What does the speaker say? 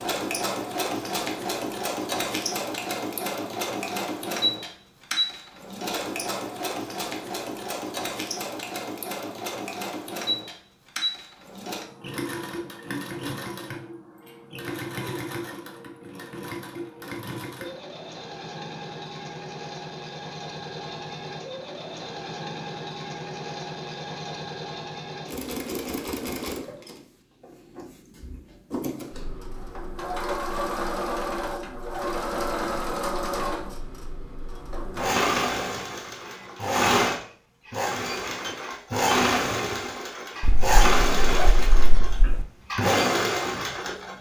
(no speech)